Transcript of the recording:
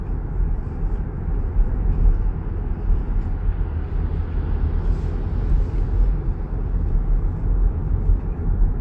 (no speech)